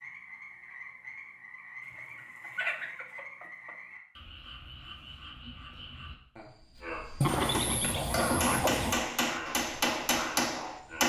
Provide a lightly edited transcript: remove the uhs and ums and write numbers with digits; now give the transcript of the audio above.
(no speech)